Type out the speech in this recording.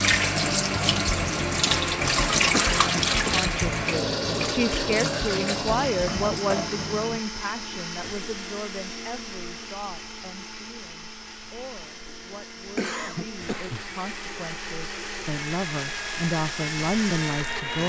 Consciously, she scarcely inquired what was the growing passion that was absorbing every thought and feeling, or what were to be its consequences. A lover, and offer London life to